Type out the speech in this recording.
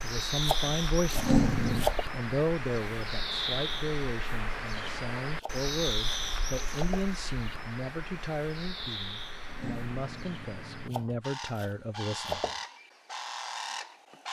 With some fine voices, and though there were but slight variations in the sounds or words, the Indians seemed never to tire of repeating, and I must confess we never tired of listening.